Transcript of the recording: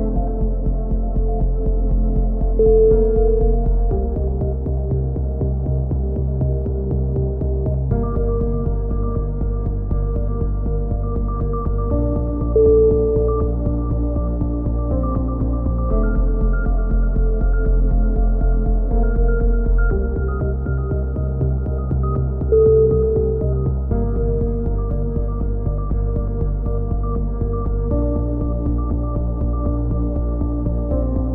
(no speech)